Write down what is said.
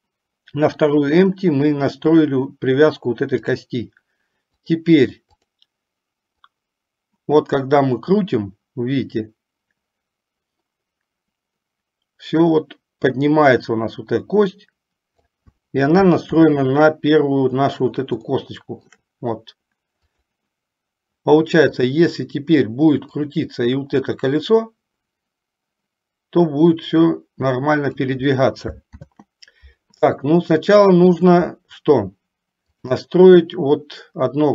на вторую empty мы настроили привязку вот этой кости. Теперь, вот когда мы крутим, видите, все вот поднимается у нас вот эта кость. И она настроена на первую нашу вот эту косточку. Вот. Получается, если теперь будет крутиться и вот это колесо, то будет все нормально передвигаться. Так, ну сначала нужно что? Настроить вот одно